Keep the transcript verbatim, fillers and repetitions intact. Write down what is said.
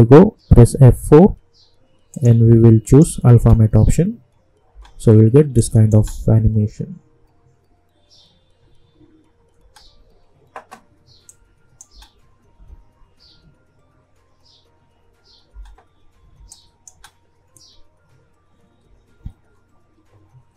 Go press F four and we will choose alpha matte option, so we'll get this kind of animation.